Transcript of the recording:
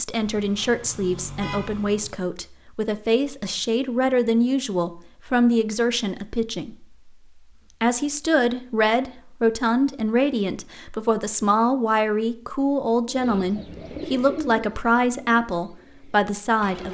entered in shirt sleeves and open waistcoat, with a face a shade redder than usual from the exertion of pitching. As he stood, red, rotund, and radiant, before the small, wiry, cool old gentleman, he looked like a prize apple by the side of